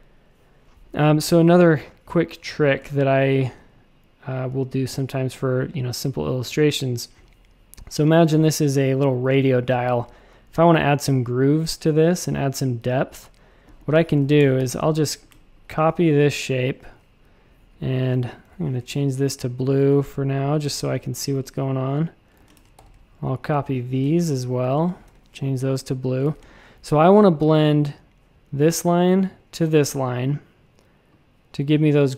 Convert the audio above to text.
So another quick trick that I will do sometimes for simple illustrations. So imagine this is a little radio dial. If I want to add some grooves to this and add some depth, what I can do is I'll just copy this shape, and I'm going to change this to blue for now just so I can see what's going on. I'll copy these as well, change those to blue. So I want to blend this line to give me those